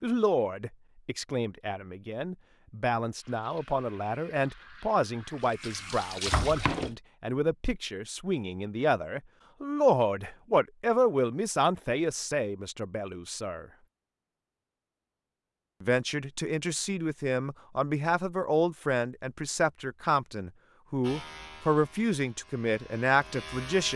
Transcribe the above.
"Lord!" exclaimed Adam again, balanced now upon a ladder and pausing to wipe his brow with one hand and with a picture swinging in the other. "Lord, whatever will Miss Anthea say, Mr. Bellew, sir?" Ventured to intercede with him on behalf of her old friend and preceptor Compton, who, for refusing to commit an act of flagitious